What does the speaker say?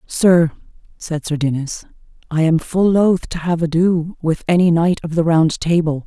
"Sir," said Sir Dinas, "I am full loath to have ado with any knight of the Round Table,